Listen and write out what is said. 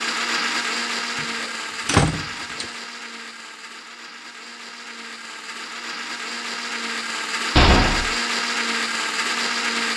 (no speech)